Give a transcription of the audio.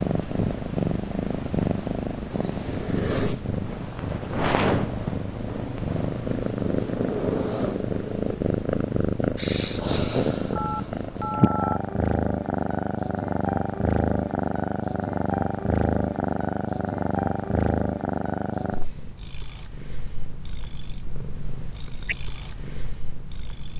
(no speech)